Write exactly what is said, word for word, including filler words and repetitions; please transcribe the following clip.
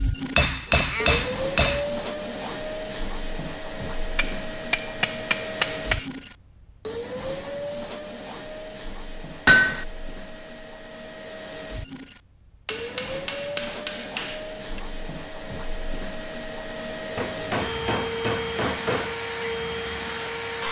(no speech)